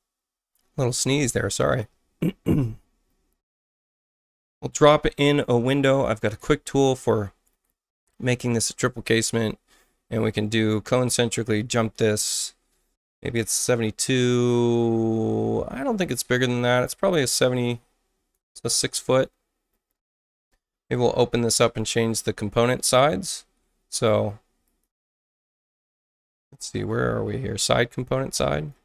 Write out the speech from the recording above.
Little sneeze there, sorry. We'll drop in a window. I've got a quick tool for making this a triple casement, and we can do concentrically jump this. Maybe it's 72. I don't think it's bigger than that. It's probably a 70, so 6 foot. Maybe we'll open this up and change the component sides. So let's see, where are we here? Side component side.